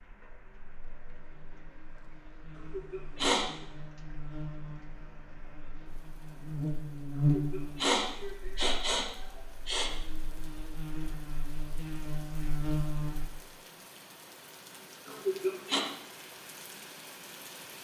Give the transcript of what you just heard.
(no speech)